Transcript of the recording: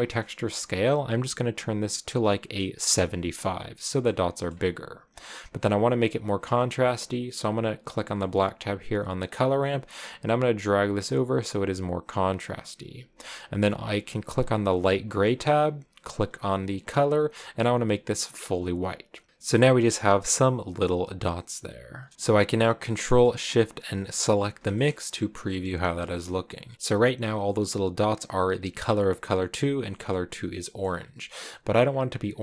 texture scale, I'm just going to turn this to like a 75 so the dots are bigger. But then I want to make it more contrasty, so I'm going to click on the black tab here on the color ramp, and I'm going to drag this over so it is more contrasty. And then I can click on the light gray tab, click on the color, and I want to make this fully white. So now we just have some little dots there. So I can now Control Shift and select the mix to preview how that is looking. So right now all those little dots are the color of color 2, and color 2 is orange. But I don't want it to be